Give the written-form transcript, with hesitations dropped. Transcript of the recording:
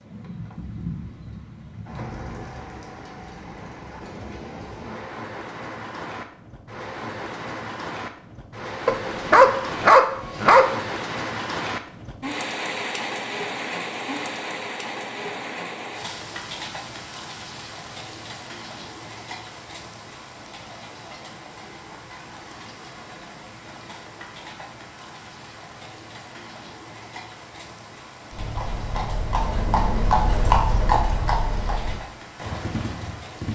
(no speech)